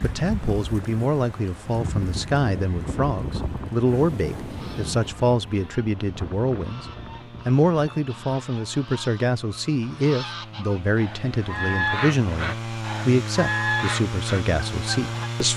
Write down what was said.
But tadpoles would be more likely to fall from the sky than would frogs, little or big, if such falls be attributed to whirlwinds, and more likely to fall from the Super Sargasso Sea if, though very tentatively and provisionally, we accept the Super Sargasso Sea.